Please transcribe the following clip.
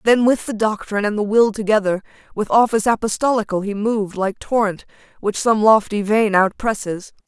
Then with the doctrine and the will together, with office apostolical he moved like torrent, which some lofty vein outpresses.